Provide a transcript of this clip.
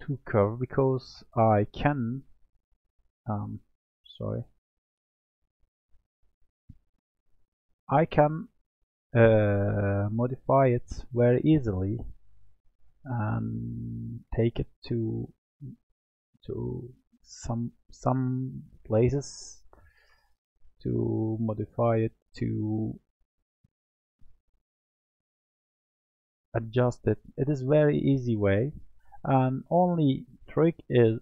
to cover because I can I can modify it very easily and take it to some places to modify it, to adjust it. It is very easy way, and only trick is